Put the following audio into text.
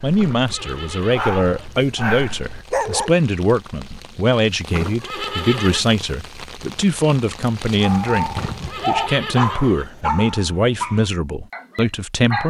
My new master was a regular out-and-outer, a splendid workman, well-educated, a good reciter, but too fond of company and drink, which kept him poor and made his wife miserable. Out of temper,